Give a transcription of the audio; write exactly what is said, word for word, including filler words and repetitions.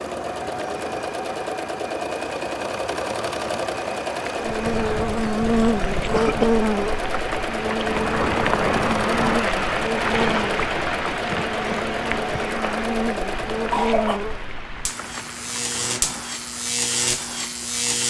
(no speech)